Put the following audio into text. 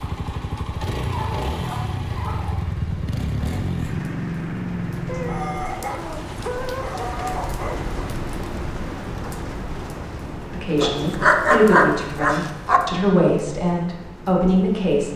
Occasionally, putting the reach around to her waist and opening the case